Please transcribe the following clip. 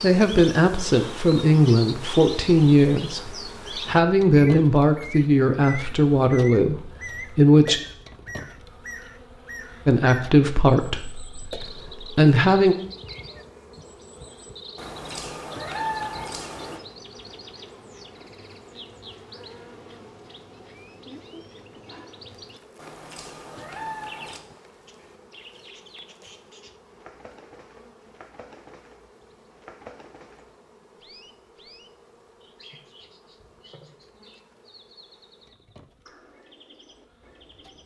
They have been absent from England 14 years, having been embarked the year after Waterloo, in which an active part, and having